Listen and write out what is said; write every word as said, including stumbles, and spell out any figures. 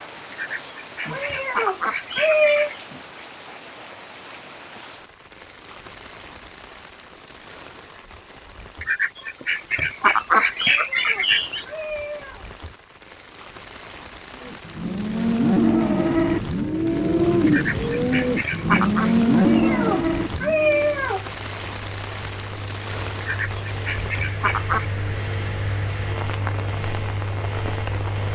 (no speech)